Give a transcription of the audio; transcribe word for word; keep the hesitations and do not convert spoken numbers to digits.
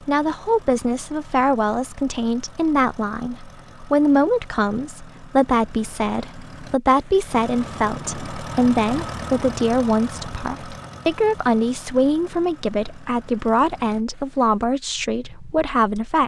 Now the whole business of a farewell is contained in that line. When the moment comes, let that be said. Let that be said and felt, and then let the dear ones depart. Figure of Undy swinging from a gibbet at the broad end of Lombard Street would have an effect.